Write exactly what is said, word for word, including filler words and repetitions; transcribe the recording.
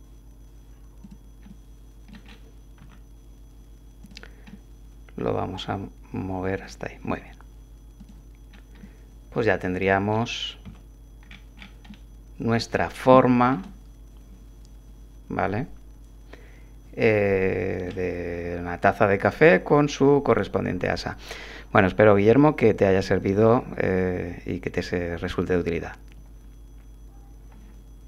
Lo vamos a mover hasta ahí. Muy bien. Pues ya tendríamos nuestra forma, ¿vale? Eh, de una taza de café con su correspondiente asa. Bueno, espero, Guillermo, que te haya servido eh, y que te resulte de utilidad.